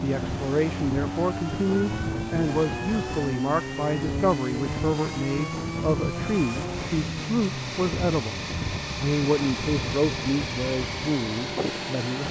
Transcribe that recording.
The exploration therefore continued and was usefully marked by a discovery which Herbert made of a tree whose fruit was edible. He wouldn't taste roast meat for his food, but he was